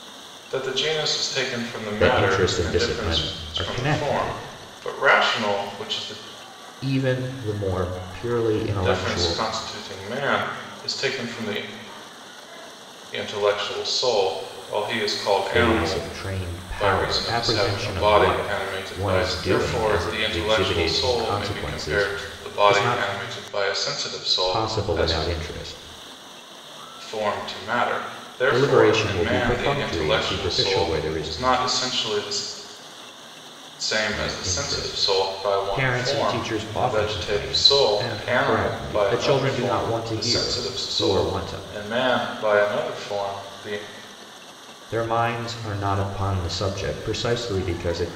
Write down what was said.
that the genus is taken from the matter and difference from the form, but rational, which is even the more purely intellectual difference constituting man, is taken from the intellectual soul, while he is called animal by reason of his having a body animated by it. Therefore, the intellectual soul may be compared to the body animated by a sensitive soul, possible without interest. Form to matter. Therefore, in man, the intellectual soul is not essentially the same as the sensitive soul by one form, the vegetative soul, and animal by another form, the sensitive soul, and man by another form. Their minds are not upon the subject precisely because it